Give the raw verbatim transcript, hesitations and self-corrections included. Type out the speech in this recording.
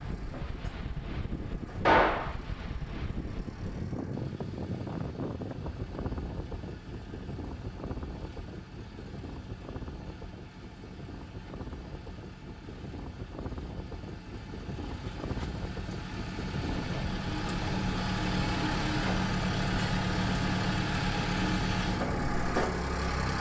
(no speech)